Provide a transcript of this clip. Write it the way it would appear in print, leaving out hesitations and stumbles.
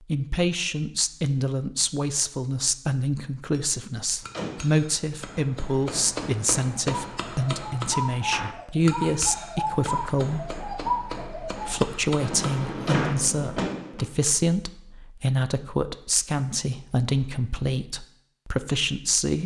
impatience, indolence, wastefulness and inconclusiveness, motive, impulse, incentive and intimation, dubious, equivocal, fluctuating and uncertain, deficient, inadequate, scanty and incomplete, proficiency,